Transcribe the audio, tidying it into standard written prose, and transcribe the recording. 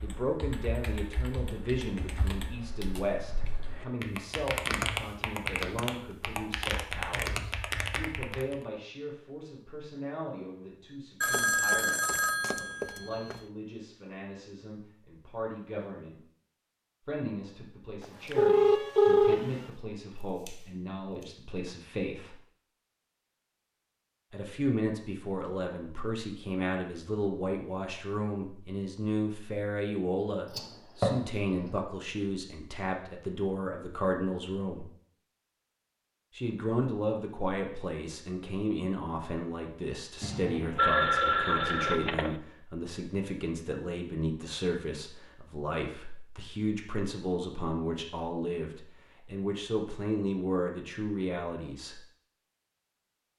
He'd broken down the eternal division between East and West, coming himself from the continent that alone could produce such powers. He prevailed by sheer force of personality over the two supreme tyrants of life, religious fanaticism, and party government. Friendliness took the place of charity, contentment the place of hope, and knowledge the place of faith. At a few minutes before 11, Percy came out of his little whitewashed room in his new ferraiuola, soutane and buckle shoes, and tapped at the door of the cardinal's room. She had grown to love the quiet place and came in often like this to steady her thoughts and concentrate them on the significance that lay beneath the surface of life, the huge principles upon which all lived, and which so plainly were the true realities.